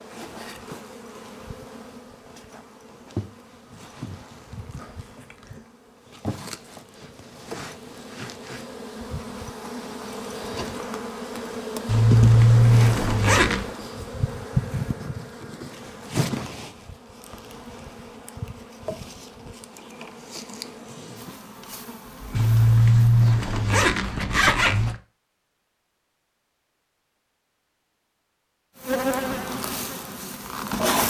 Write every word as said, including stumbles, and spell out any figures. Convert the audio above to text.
(no speech)